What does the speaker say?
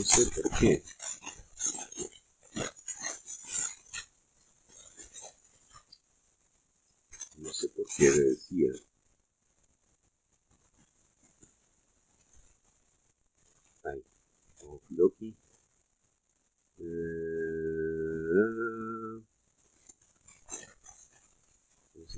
Forse perché no sé por qué decía ahí, okidoki.